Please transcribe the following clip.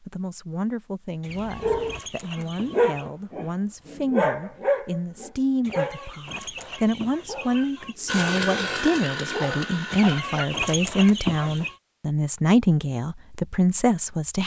But the most wonderful thing was that when one held one's finger in the steam of the pot, then at once one could smell what dinner was ready in any fireplace in the town. And this Nightingale the Princess was to